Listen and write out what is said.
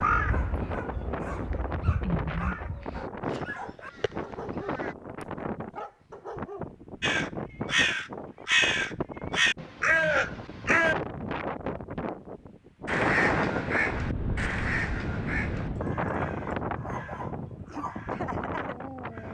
(no speech)